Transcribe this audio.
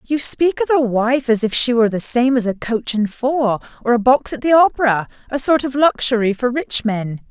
You speak of a wife as if she were the same as a coach and four, or a box at the opera, a sort of luxury for rich men.